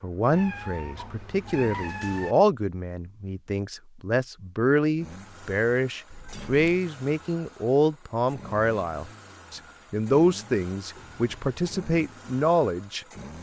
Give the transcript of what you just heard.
For one phrase, particularly do all good men, methinks, less burly, bearish, phrase-making old Tom Carlyle. In those things which participate knowledge,